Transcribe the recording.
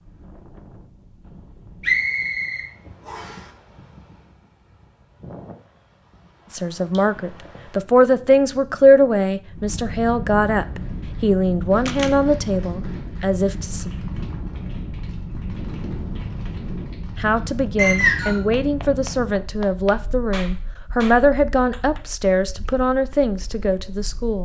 Answers of Margaret. Before the things were cleared away, Mr. Hale got up. He leaned one hand on the table, as if to how to begin, and waiting for the servant to have left the room, her mother had gone upstairs to put on her things to go to the school.